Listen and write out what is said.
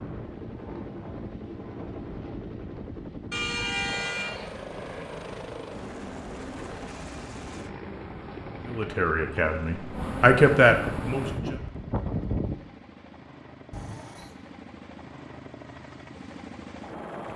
Military Academy. I kept that most.